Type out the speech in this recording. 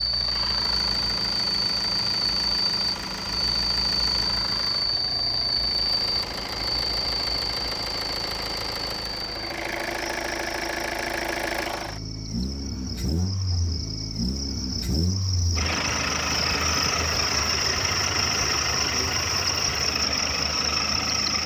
(no speech)